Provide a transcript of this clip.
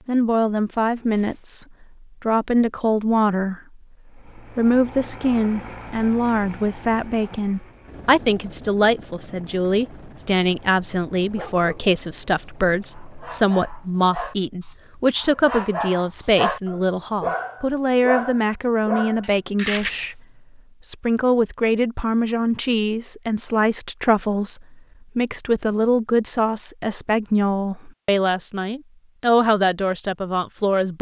Then boil them 5 minutes, drop into cold water. Remove the skin and lard with fat bacon. "I think it's delightful," said Julie, standing absently before a case of stuffed birds, somewhat moth-eaten, which took up a good deal of space in the little hall. Put a layer of the macaroni in a baking dish. Sprinkle with grated Parmesan cheese and sliced truffles, mixed with a little good sauce Espagnole. "Last night? Oh, how that doorstep of Aunt Flora's